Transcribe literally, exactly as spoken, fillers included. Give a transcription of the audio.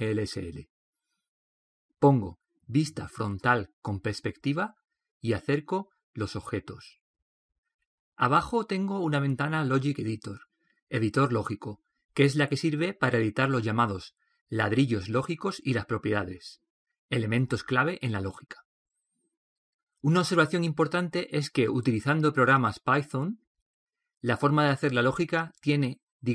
L S L. Pongo vista frontal con perspectiva y acerco los objetos. Abajo tengo una ventana Logic Editor, editor lógico, que es la que sirve para editar los llamados ladrillos lógicos y las propiedades, elementos clave en la lógica. Una observación importante es que utilizando programas Python, la forma de hacer la lógica tiene,